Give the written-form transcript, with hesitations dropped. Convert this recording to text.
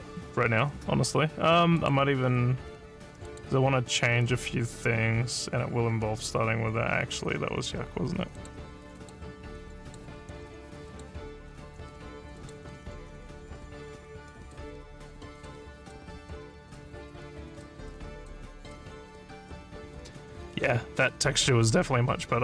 right now, honestly. I might even... I want to change a few things, and it will involve starting with that. Actually, that was Yak, wasn't it? Yeah, that texture was definitely much better.